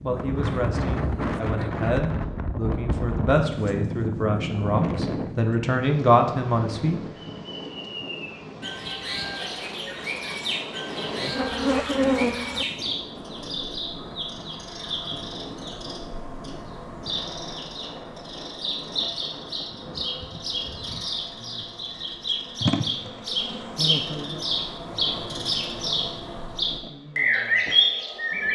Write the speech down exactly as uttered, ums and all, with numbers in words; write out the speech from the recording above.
While he was resting, I went ahead, looking for the best way through the brush and rocks, then returning, got him on his feet.